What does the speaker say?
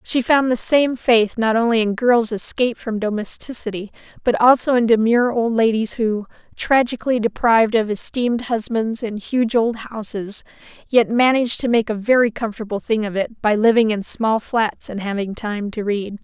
She found the same faith not only in girls escaped from domesticity, but also in demure old ladies who, tragically deprived of esteemed husbands in huge old houses, yet managed to make a very comfortable thing of it by living in small flats and having time to read.